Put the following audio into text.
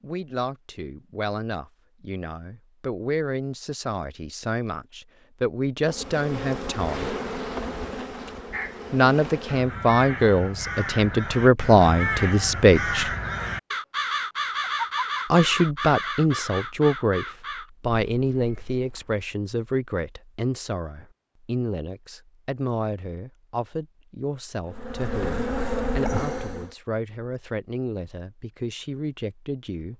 We'd like to, well enough, you know, but we're in society so much that we just don't have time. None of the Camp Fire Girls attempted to reply to this speech. I should but insult your grief by any lengthy expressions of regret and sorrow. In Lennox admired her, offered yourself to her, and afterwards wrote her a threatening letter because she rejected you